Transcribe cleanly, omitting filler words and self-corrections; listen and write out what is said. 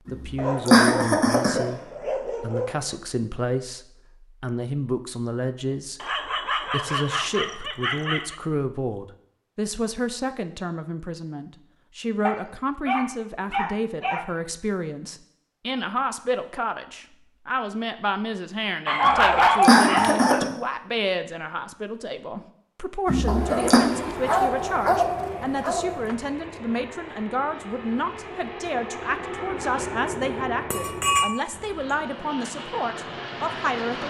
The pews are warm and icy, and the cassocks in place, and the hymn books on the ledges. It is a ship with all its crew aboard. This was her second term of imprisonment. She wrote a comprehensive affidavit of her experience. In the hospital cottage, I was met by Mrs. Harrington to take her to a little room with 2 white beds and a hospital table, proportioned to the offense with which we were charged, and that the superintendent, the matron, and guards would not have dared to act towards us as they had acted, unless they relied upon the support of higher authority.